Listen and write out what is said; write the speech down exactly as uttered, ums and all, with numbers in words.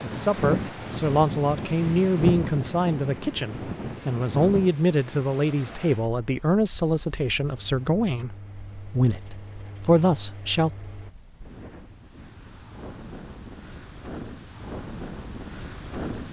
At supper, Sir Launcelot came near being consigned to the kitchen, and was only admitted to the ladies' table at the earnest solicitation of Sir Gawain. Win it, for thus shalt